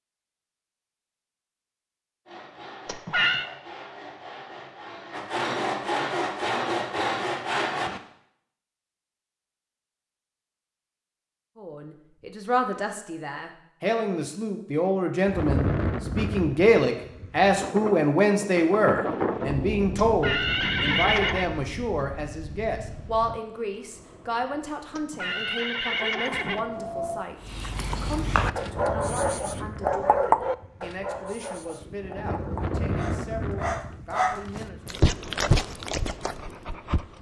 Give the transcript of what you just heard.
It is rather dusty there. Hailing the sloop, the older gentleman, speaking Gaelic, asked who and whence they were, and being told, invited them ashore as his guests. While in Greece, Guy went out hunting and came upon a most wonderful sight. A conflict between a lion and a dragon. An expedition was fitted out, containing several godly ministers.